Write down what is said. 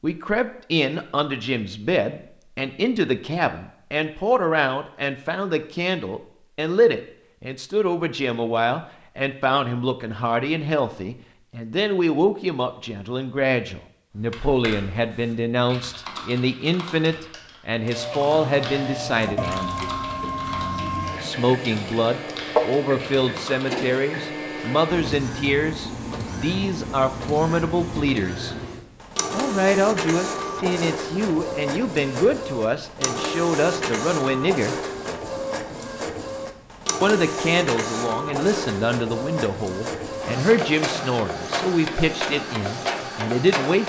We crept in under Jim's bed and into the cabin and pawed around and found the candle and lit it and stood over Jim a while and found him looking hearty and healthy, and then we woke him up gentle and gradual. Napoleon had been denounced in the infinite, and his fall had been decided on. Smoking blood, overfilled cemeteries, mothers in tears, these are formidable pleaders. All right, I'll do it, seeing it's you, and you've been good to us and showed us the runaway nigger. One of the candles along and listened under the window hole and heard Jim snoring, so we pitched it in, and it didn't wake